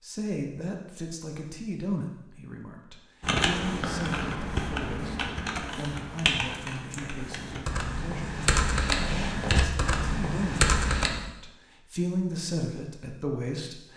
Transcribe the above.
Say, that fits like a tea, don't it? He remarked. Feeling the set of it at the waist,